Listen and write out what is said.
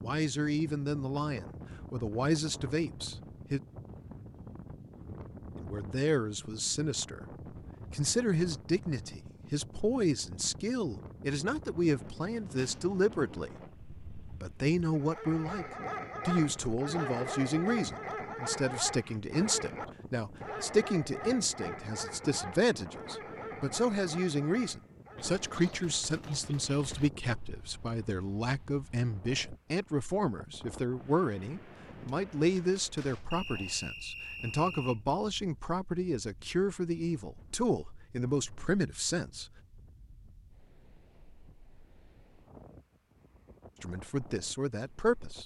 wiser even than the lion, or the wisest of apes, and where theirs was sinister. Consider his dignity, his poise and skill. It is not that we have planned this deliberately, but they know what we're like. To use tools involves using reason, instead of sticking to instinct. Now, sticking to instinct has its disadvantages, but so has using reason. Such creatures sentence themselves to be captives by their lack of ambition. Ant reformers, if there were any, might lay this to their property sense and talk of abolishing property as a cure for the evil. Tool, in the most primitive sense. Instrument for this or that purpose.